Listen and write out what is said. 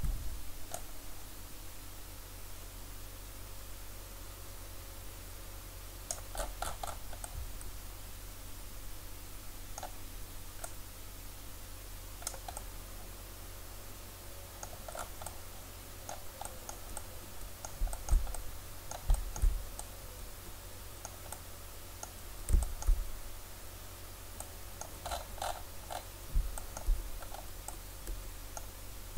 (no speech)